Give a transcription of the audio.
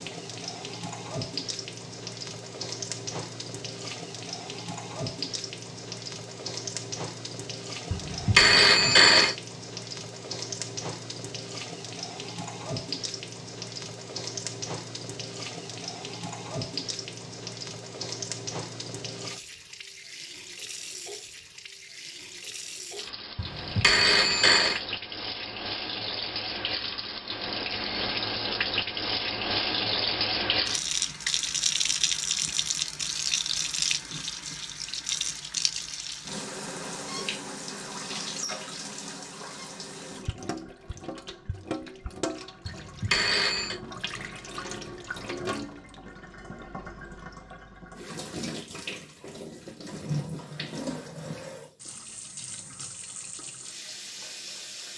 (no speech)